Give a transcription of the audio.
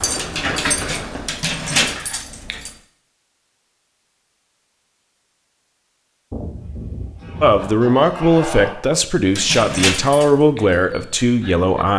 The remarkable effect thus produced shot the intolerable glare of 2 yellow eyes.